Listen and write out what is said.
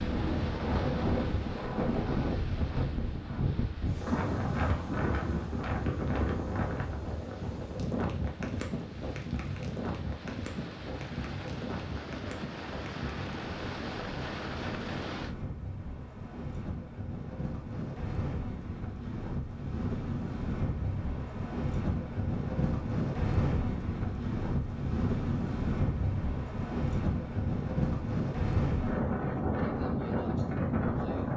(no speech)